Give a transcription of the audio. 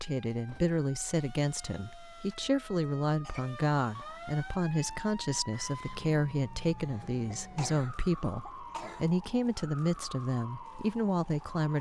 irritated and bitterly set against him, he cheerfully relied upon God and upon his consciousness of the care he had taken of these, his own people. And he came into the midst of them, even while they clamored